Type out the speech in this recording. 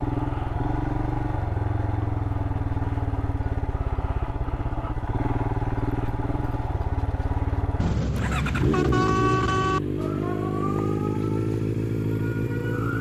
(no speech)